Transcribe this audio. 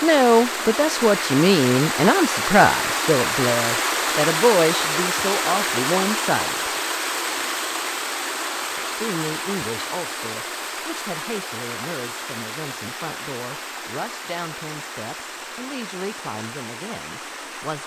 No, but that's what you mean, and I'm surprised, Philip Blair, that a boy should be so awfully one-sided. Being the English ulster, which had hastily emerged from the Renson front door, rushed down 10 steps, and leisurely climbed them again, was